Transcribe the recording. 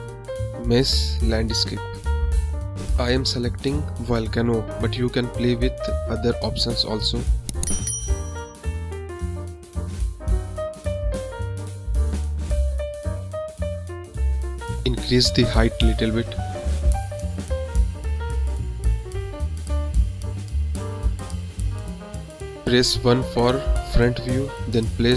Mesh landscape. I am selecting volcano, but you can play with other options also. Increase the height little bit. Press 1 for front view, then place